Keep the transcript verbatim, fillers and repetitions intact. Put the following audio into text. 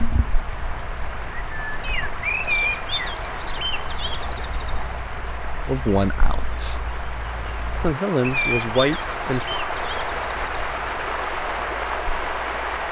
Of one ounce. And Helen was white and